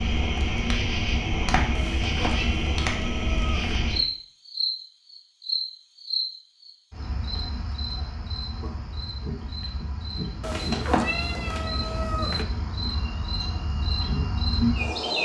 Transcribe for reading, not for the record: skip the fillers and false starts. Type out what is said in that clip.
(no speech)